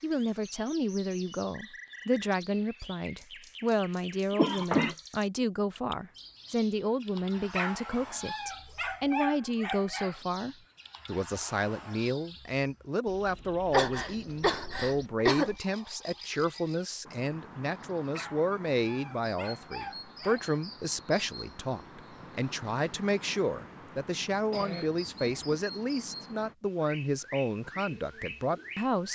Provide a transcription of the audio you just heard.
You will never tell me whither you go." The dragon replied, "Well, my dear old woman, I do go far." Then the old woman began to coax it. "And why do you go so far?" It was a silent meal, and little, after all, was eaten, though brave attempts at cheerfulness and naturalness were made by all three. Bertram especially talked, and tried to make sure that the shadow on Billy's face was at least not the one his own conduct had brought. "House